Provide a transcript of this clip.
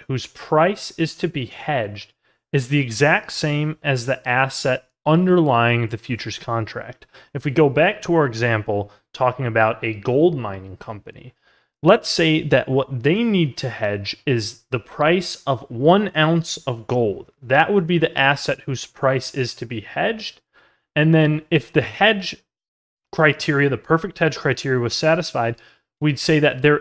whose price is to be hedged is the exact same as the asset underlying the futures contract. If we go back to our example talking about a gold mining company, let's say that what they need to hedge is the price of 1 ounce of gold. That would be the asset whose price is to be hedged. And then if the hedge criteria, the perfect hedge criteria was satisfied, we'd say that their